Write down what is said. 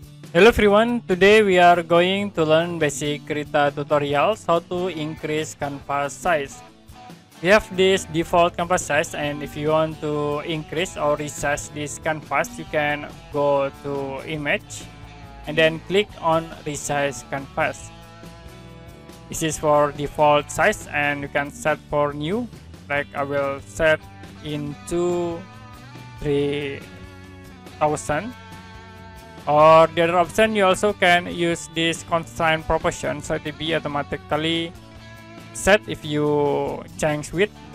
Hello everyone, today we are going to learn basic Krita tutorials how to increase canvas size. We have this default canvas size, and if you want to increase or resize this canvas, you can go to image and then click on resize canvas. This is for default size, and you can set for new, like I will set into 3000. Or the other option, you also can use this constraint proportion, so it will be automatically set if you change width